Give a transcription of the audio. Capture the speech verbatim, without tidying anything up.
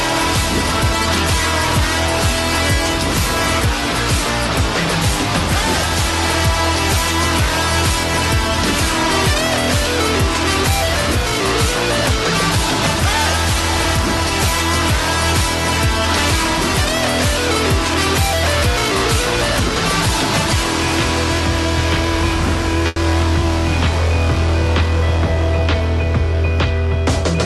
(no speech)